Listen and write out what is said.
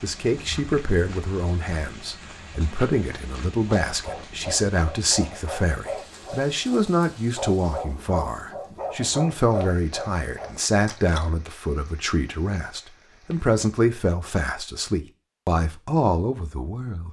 This cake she prepared with her own hands, and putting it in a little basket, she set out to seek the fairy. But as she was not used to walking far, she soon felt very tired and sat down at the foot of a tree to rest, and presently fell fast asleep. Life all over the world